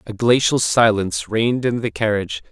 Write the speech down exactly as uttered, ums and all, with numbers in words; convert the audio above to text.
A glacial silence reigned in the carriage,